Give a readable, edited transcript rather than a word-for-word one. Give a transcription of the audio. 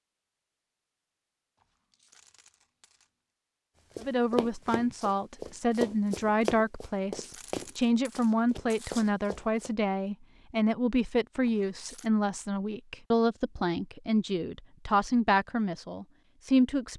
Rub it over with fine salt, set it in a dry, dark place, change it from one plate to another twice a day, and it will be fit for use in less than a week. Middle of the plank and Jude, tossing back her missile, seemed to